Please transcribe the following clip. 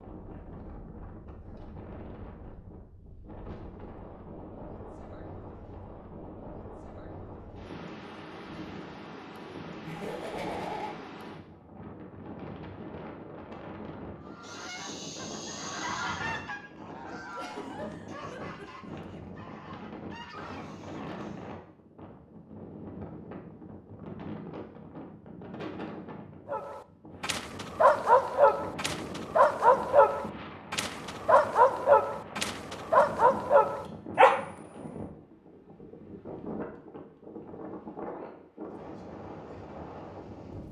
(no speech)